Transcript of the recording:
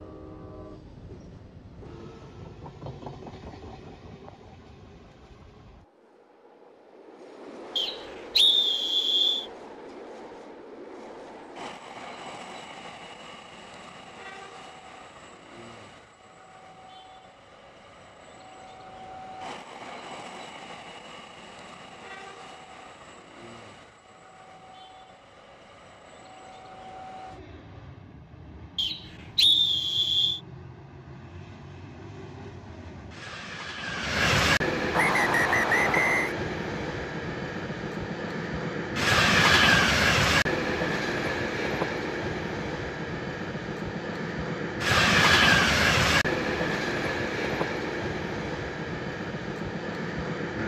(no speech)